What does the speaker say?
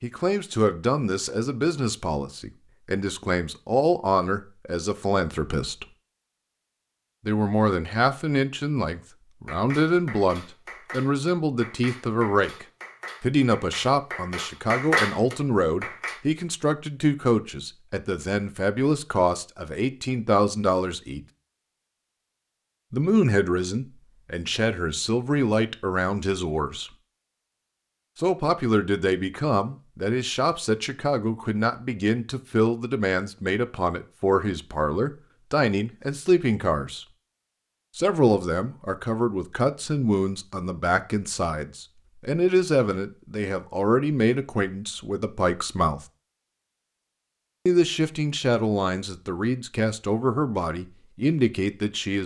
He claims to have done this as a business policy and disclaims all honor as a philanthropist. They were more than ½ an inch in length, rounded and blunt, and resembled the teeth of a rake. Fitting up a shop on the Chicago and Alton Road, he constructed 2 coaches at the then fabulous cost of $18,000 each. The moon had risen and shed her silvery light around his oars. So popular did they become that his shops at Chicago could not begin to fill the demands made upon it for his parlor, dining, and sleeping cars. Several of them are covered with cuts and wounds on the back and sides, and it is evident they have already made acquaintance with the pike's mouth. The shifting shadow lines that the reeds cast over her body indicate that she is